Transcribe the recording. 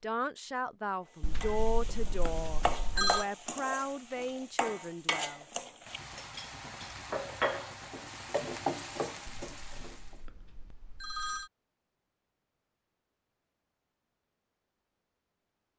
Dance shalt thou from door to door, and where proud vain children dwell.